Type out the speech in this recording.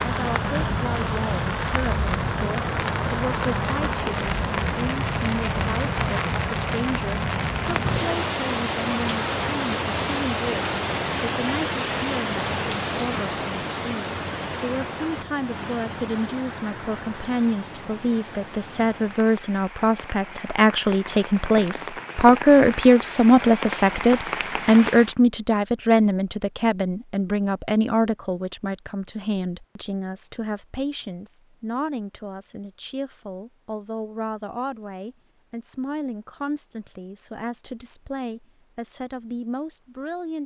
As our first wide wall with turret went forth, it was with high cheers and green near the bowsprit that the stranger, still closer resembling the scream of a human voice, with the night stealing about in silver from the sea. It was some time before I could induce my poor companions to believe that this sad reverse in our prospects had actually taken place. Parker appeared somewhat less affected, and urged me to dive at random into the cabin and bring up any article which might come to hand, urging us to have patience, nodding to us in a cheerful, although rather odd way, and smiling constantly so as to display a set of the most brilliant